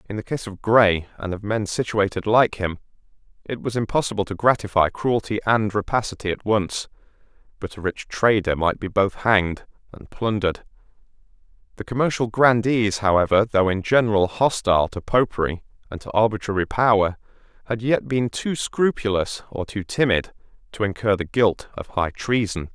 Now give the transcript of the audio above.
In the case of Gray, and of men situated like him, it was impossible to gratify cruelty and rapacity at once, but a rich trader might be both hanged and plundered. The commercial grandees, however, though in general hostile to popery and to arbitrary power, had yet been too scrupulous or too timid to incur the guilt of high treason.